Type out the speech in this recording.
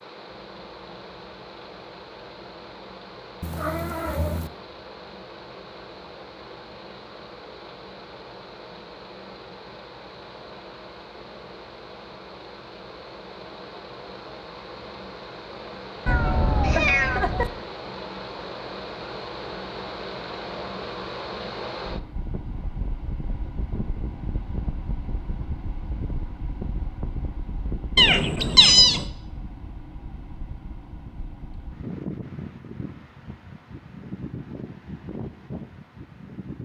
(no speech)